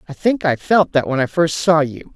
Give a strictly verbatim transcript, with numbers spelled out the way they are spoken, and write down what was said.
I think I felt that when I first saw you.